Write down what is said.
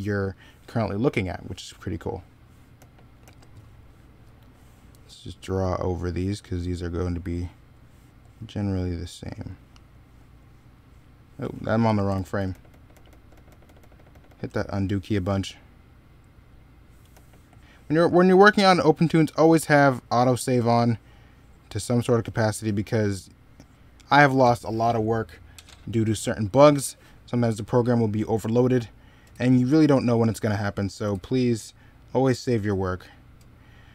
you're currently looking at, which is pretty cool. Let's just draw over these because these are going to be generally the same. Oh, I'm on the wrong frame. Hit that undo key a bunch. When you're working on OpenToonz, always have autosave on to some sort of capacity, because I have lost a lot of work due to certain bugs. Sometimes the program will be overloaded and you really don't know when it's going to happen, so please always save your work.